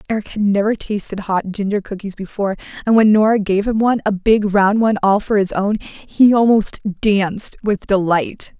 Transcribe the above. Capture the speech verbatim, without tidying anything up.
Eric had never tasted hot ginger cookies before, and when Nora gave him one, a big round one all for his own, he almost danced with delight.